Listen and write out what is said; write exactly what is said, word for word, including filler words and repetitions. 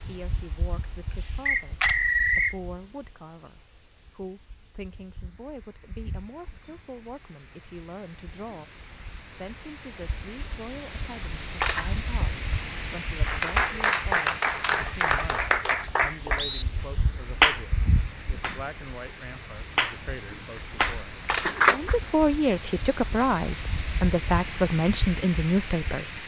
Here he works with his father, a poor woodcarver, who, thinking his boy would be a more skilful workman if he learned to draw, sent him to the sweet Royal Academy of Fine Arts when he was twelve years old. Two miles, undulating slopes of the Vosges, with the black and white ramparts of the crater close before. In the four years he took a prize, and the fact was mentioned in the newspapers.